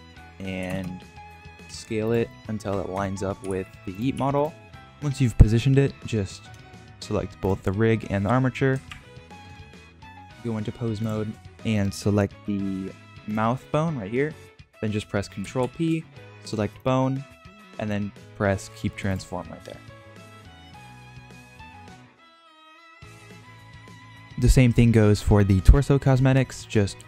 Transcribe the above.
and scale it until it lines up with the Yeet model. Once you've positioned it, just select both the rig and the armature, go into pose mode and select the mouth bone right here, then just press Ctrl P, select bone, and then press keep transform right there. The same thing goes for the torso cosmetics, just